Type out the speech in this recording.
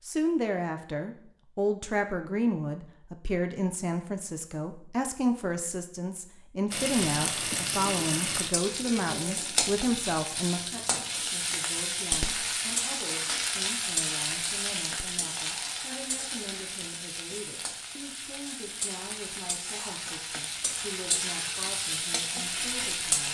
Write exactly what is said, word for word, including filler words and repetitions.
Soon thereafter, Old Trapper Greenwood appeared in San Francisco asking for assistance in fitting out a following to go to the mountains with himself and Makata, Mister George Young, and others in and around Sonoma and Napa, having recommended him as a leader. He exchanged it now with my second sister, who lives not far from him in Silvertown,